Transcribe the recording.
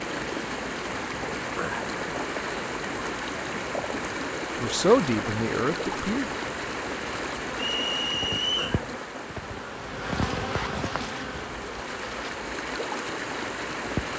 We're so deep in the earth that